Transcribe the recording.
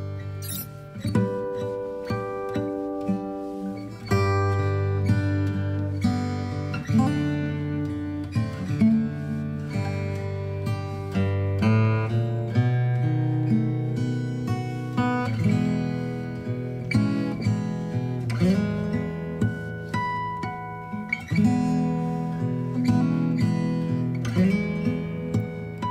(no speech)